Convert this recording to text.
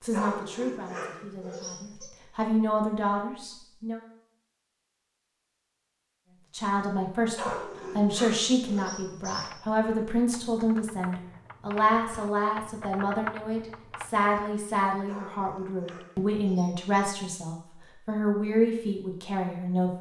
'Tis not the truth, I answered, he to the father. Have you no other daughters? No. The child of my first wife. I am sure she cannot be the bride. However, the prince told him to send her. Alas, alas, if thy mother knew it, sadly, sadly, her heart would rue, waiting there to rest herself, for her weary feet would carry her no